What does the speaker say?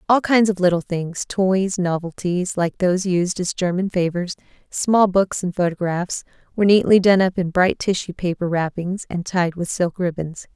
All kinds of little things, toys, novelties, like those used as German favors, small books and photographs, were neatly done up in bright tissue paper wrappings and tied with silk ribbons.